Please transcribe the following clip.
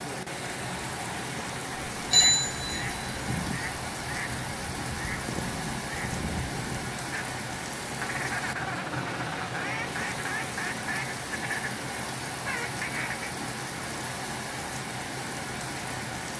(no speech)